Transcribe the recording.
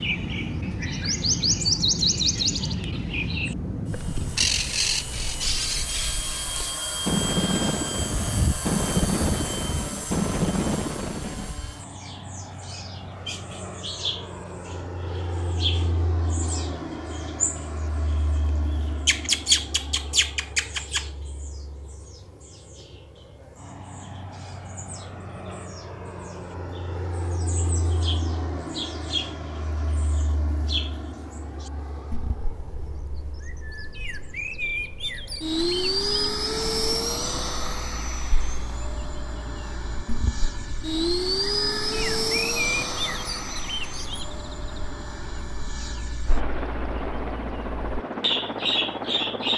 (no speech)